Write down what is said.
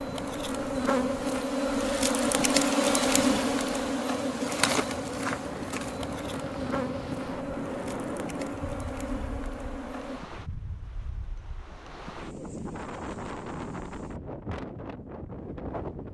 (no speech)